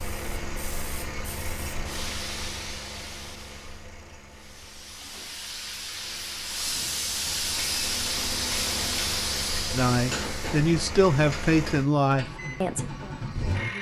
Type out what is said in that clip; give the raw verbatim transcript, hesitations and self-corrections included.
Die, then you still have faith in life.